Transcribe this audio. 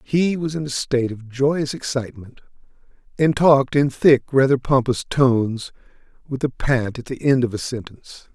He was in a state of joyous excitement, and talked in thick, rather pompous tones, with a pant at the end of a sentence.